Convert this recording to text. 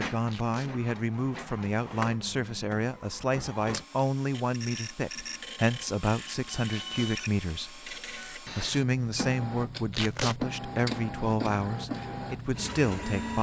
gone by, we had removed from the outlined surface area a slice of ice only 1 meter thick, hence about 600 cubic meters. Assuming the same work would be accomplished every 12 hours, it would still take